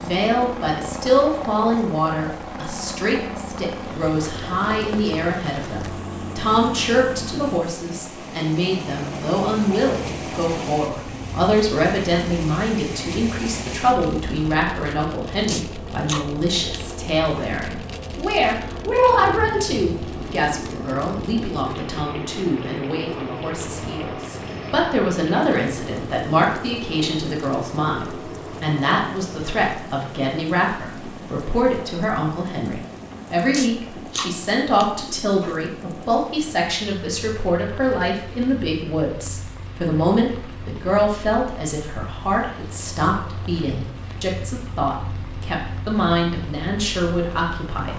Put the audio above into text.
Veiled by the still falling water, a straight stick rose high in the air ahead of them. Tom chirped to the horses, and made them, though unwilling, go forward. Others were evidently minded to increase the trouble between Racker and Uncle Henry by malicious tale-bearing. Where'll I run to?" gasped the girl, leaping off the tongue tube and away from the horses' heels. But there was another incident that marked the occasion to the girl's mind, and that was the threat of Gedney Raffer, reported to her Uncle Henry. Every week she sent off to Tilbury a bulky section of this report of her life in the big woods. For the moment the girl felt as if her heart had stopped beating. Objects of thought kept the mind of Nan Sherwood occupied